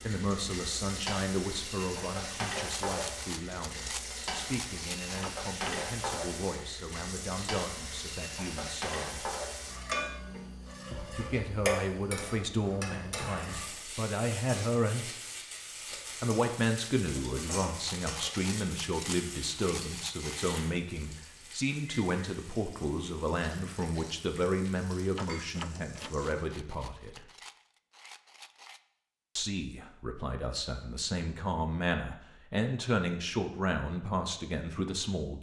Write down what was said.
In the merciless sunshine, the whisper of unconscious life grew louder, speaking in an incomprehensible voice around the dumb darkness of that human sorrow. To get her, I would have faced all mankind, but I had her, and the white man's canoe, advancing upstream in the short-lived disturbance of its own making, seemed to enter the portals of a land from which the very memory of motion had forever departed. "See," replied Elsa in the same calm manner, and turning short round, passed again through the small